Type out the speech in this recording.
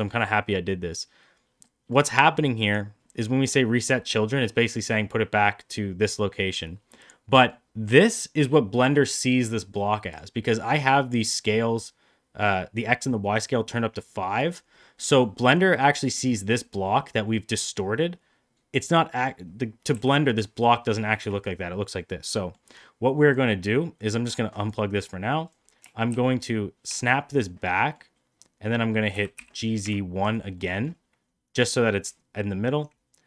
I'm kind of happy I did this. What's happening here is when we say reset children, it's basically saying put it back to this location. But this is what Blender sees this block as, because I have these scales, the X and the Y scale turned up to 5. So Blender actually sees this block that we've distorted. It's not, to Blender, this block doesn't actually look like that. It looks like this. So what we're going to do is I'm just going to unplug this for now. I'm going to snap this back, and then I'm going to hit GZ1 again, just so that it's in the middle.